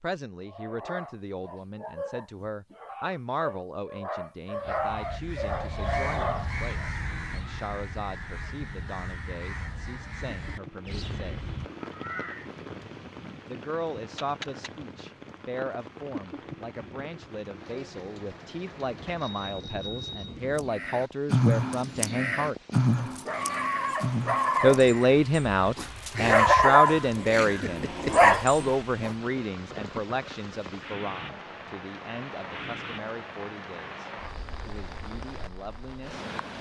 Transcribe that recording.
Presently he returned to the old woman and said to her, "I marvel, O ancient dame, at thy choosing to sojourn in this place." And Shahrazad perceived the dawn of day and ceased saying her permitted say. The girl is soft of speech, fair of form, like a branchlet of basil, with teeth like chamomile petals, and hair like halters wherefrom to hang heart. So they laid him out, and shrouded and buried him, and held over him readings and perlections of the Quran, to the end of the customary 40 days. To his beauty and loveliness